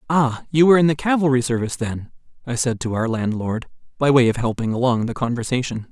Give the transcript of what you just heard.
"Ah, you were in the cavalry service then," I said to our landlord, by way of helping along the conversation.